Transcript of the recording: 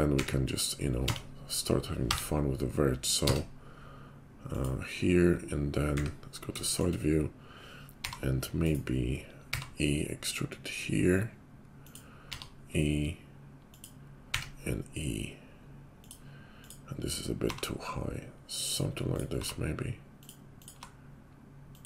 and we can just, you know, start having fun with the vert. So here, and then let's go to side view and maybe E extruded here, E and E, and this is a bit too high, something like this maybe.